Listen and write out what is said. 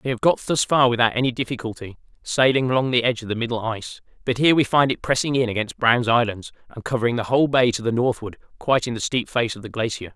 They have got thus far without any difficulty, sailing along the edge of the middle ice, but here we find it pressing in against Browns Islands and covering the whole bay to the northward, quite in the steep face of the glacier.